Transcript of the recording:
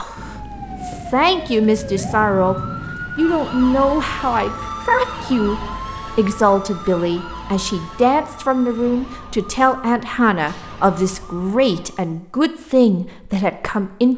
Thank you, Mr. Syrup. You don't know how I thank you, exulted Billy as she danced from the room to tell Aunt Hannah of this great and good thing that had come into